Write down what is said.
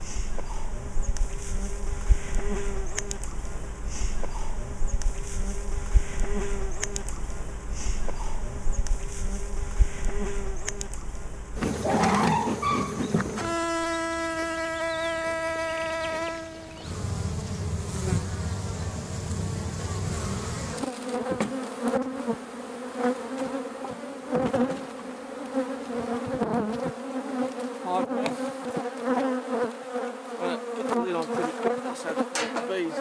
Hard mess. Get the lid on pretty quick, that's how the bees